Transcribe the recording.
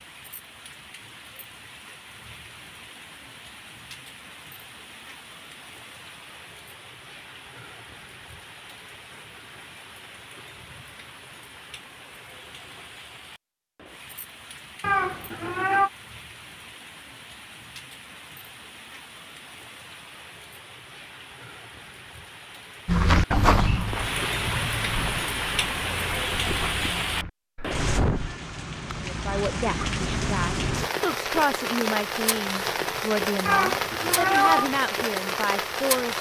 What death you die. Looks cross at you, my queen, roared the Amal. Let me have him out here and buy 4